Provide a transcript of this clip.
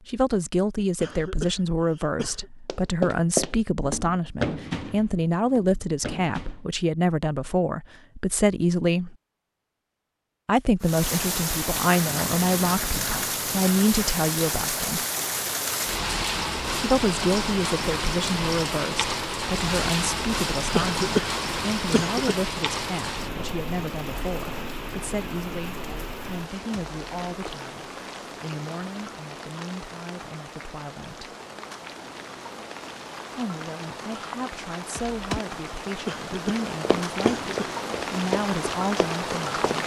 She felt as guilty as if their positions were reversed, but to her unspeakable astonishment, Anthony not only lifted his cap, which he had never done before, but said easily, "I think the most interesting people I know are my rock people, and I mean to tell you about them." She felt as guilty as if their positions were reversed, but to her unspeakable astonishment, Anthony not only lifted his cap, which he had never done before, but said easily, "I am thinking of you all the time, in the morning, and at the noontide, and at the twilight." "Oh, Lauren, I have tried so hard to be patient with the wind Anthony's life, and now it is all gone for nothing.